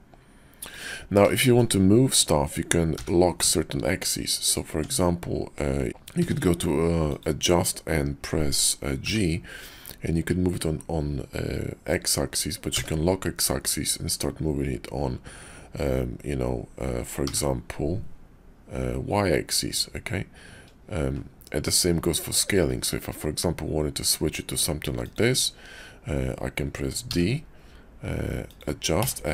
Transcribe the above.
Now, if you want to move stuff, you can lock certain axes. So, for example, you could go to adjust and press G, and you can move it on x-axis, but you can lock x-axis and start moving it on, for example, y-axis, okay? And the same goes for scaling. So if I, for example, wanted to switch it to something like this, I can press D, adjust,